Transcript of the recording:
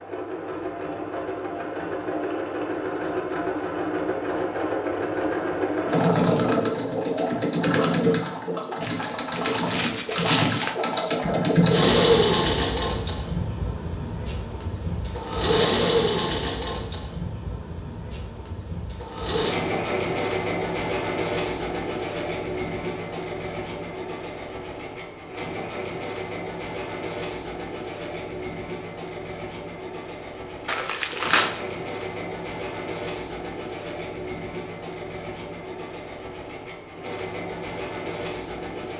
(no speech)